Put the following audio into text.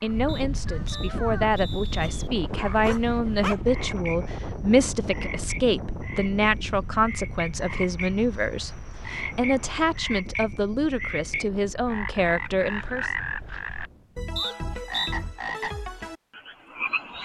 In no instance before that of which I speak have I known the habitual, mystific escape the natural consequence of his maneuvers, an attachment of the ludicrous to his own character and person.